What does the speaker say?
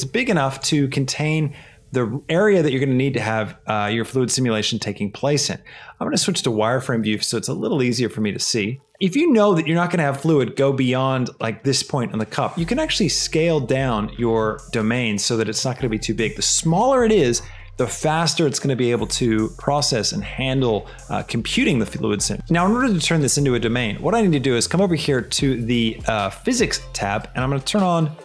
big enough to contain the area that you're going to need to have your fluid simulation taking place in. I'm going to switch to wireframe view so it's a little easier for me to see. If you know that you're not going to have fluid go beyond like this point on the cup, you can actually scale down your domain so that it's not going to be too big. The smaller it is, the faster it's going to be able to process and handle computing the fluid sim. Now, in order to turn this into a domain, what I need to do is come over here to the physics tab, and I'm going to turn on